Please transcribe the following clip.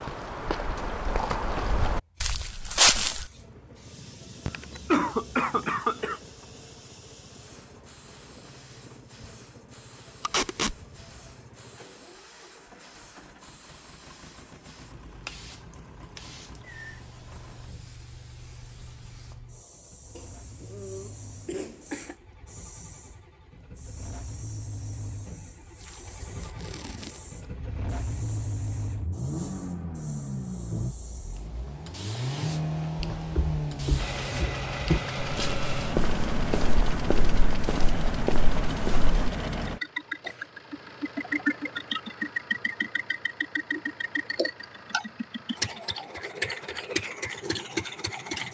(no speech)